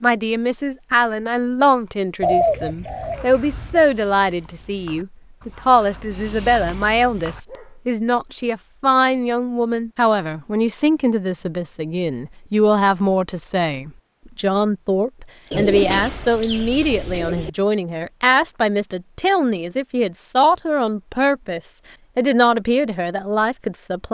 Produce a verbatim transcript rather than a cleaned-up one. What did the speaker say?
My dear Missus Allen, I long to introduce them. They will be so delighted to see you. The tallest is Isabella, my eldest. Is not she a fine young woman? However, when you sink into this abyss again, you will have more to say. John Thorpe, and to be asked so immediately on his joining her, asked by Mister Tilney as if he had sought her on purpose. It did not appear to her that life could supply